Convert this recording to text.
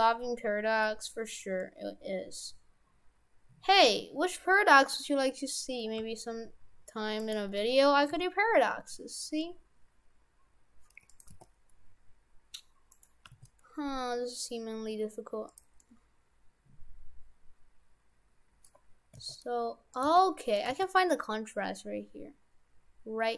Solving paradox for sure it is. Hey, which paradox would you like to see? Maybe sometime in a video I could do paradoxes, see? This is seemingly difficult. So, okay, I can find the contrast right here. Right